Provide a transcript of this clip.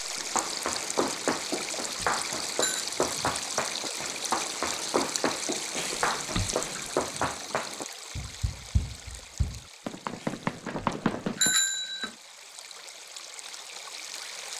(no speech)